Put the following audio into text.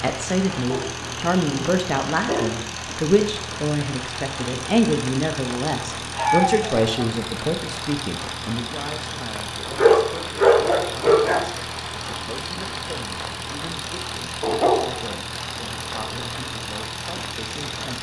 At sight of me, Charmian burst out laughing. The witch, though I had expected it, angered me nevertheless. Once or twice she was at the point of speaking, and the dry smile